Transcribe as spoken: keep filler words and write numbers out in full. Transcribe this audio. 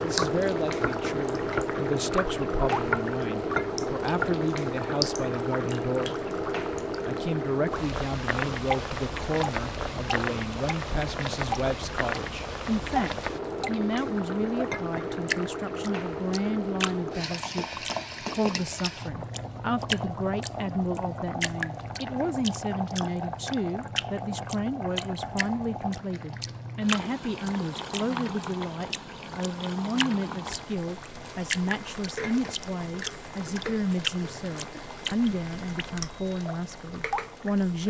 This is very likely true, and those steps were probably mine, for after leaving the house by the garden door, I came directly down the main road to the corner of the lane running past Missus Webb's cottage. In fact, the amount was really applied to the construction of a grand line of battleships called the Suffren, after the great admiral of that name. It was in seventeen eighty-two that this grand work was finally completed, and the happy owners gloated with delight over a monument of skill as matchless in its way as the pyramids themselves, run down and become poor and rascally. One of